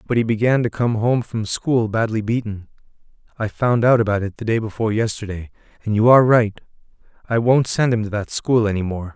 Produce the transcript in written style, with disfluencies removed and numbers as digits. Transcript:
but he began to come home from school badly beaten. I found out about it the day before yesterday, and you are right. I won't send him to that school anymore.